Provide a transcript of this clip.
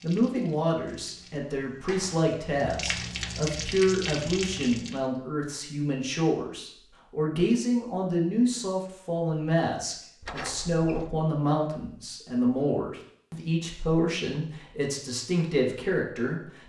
The moving waters, at their priest-like task of pure ablution round Earth's human shores, or gazing on the new soft fallen mask of snow upon the mountains and the moors, with each portion its distinctive character,